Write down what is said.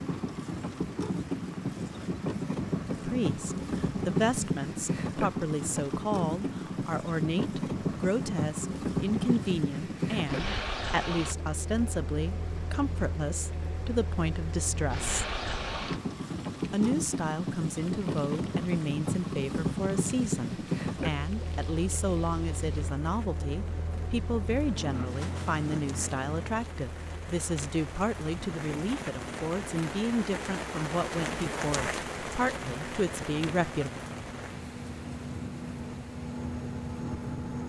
Priest. The vestments, properly so called, are ornate, grotesque, inconvenient, and, at least ostensibly, comfortless to the point of distress. A new style comes into vogue and remains in favor for a season, and, at least so long as it is a novelty, people very generally find the new style attractive. This is due partly to the relief it affords in being different from what went before it, partly to its being reputable.